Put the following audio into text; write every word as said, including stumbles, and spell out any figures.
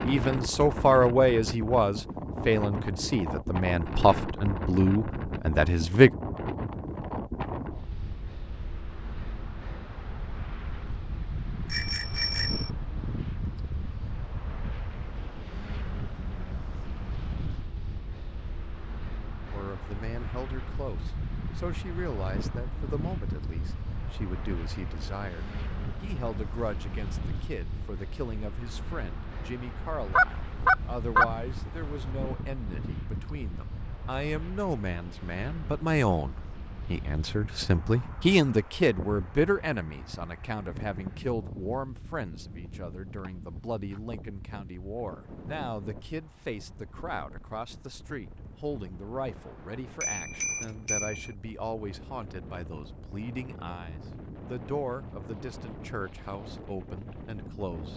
Even so far away as he was, Phelan could see that the man puffed and blew, and that his vigor of the man held her close, so she realized that for the moment at least she would do as he desired. He held a grudge against the kid for the killing of his friend, Jimmy Carlisle. Otherwise, there was no enmity between them. "I am no man's man but my own," he answered simply. He and the kid were bitter enemies on account of having killed warm friends of each other during the bloody Lincoln County War. Now the kid faced the crowd across the street, holding the rifle ready for action. And that I should be always haunted by those pleading eyes. The door of the distant church house opened and closed.